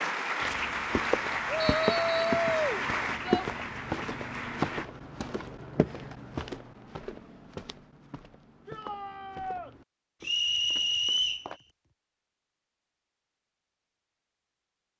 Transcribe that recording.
(no speech)